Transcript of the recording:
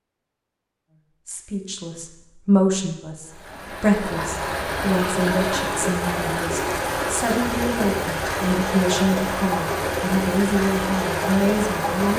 Speechless, motionless, breathless, Nancy Richards in her eyes, suddenly awakened in the collision of horror and the revealing horror amazing,